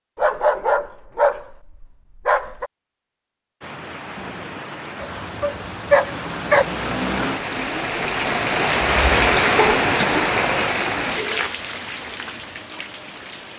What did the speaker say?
(no speech)